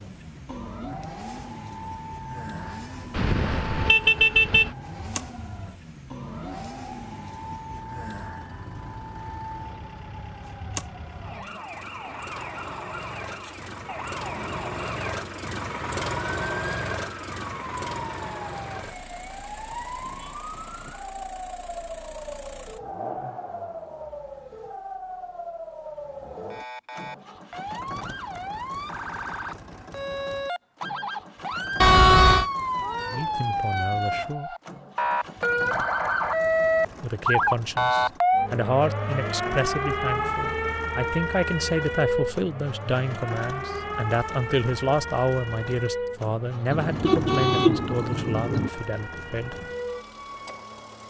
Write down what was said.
With a clear conscience and a heart inexpressibly thankful, I think I can say that I fulfilled those dying commands, and that until his last hour my dearest father never had to complain of his daughter's love and fidelity failed.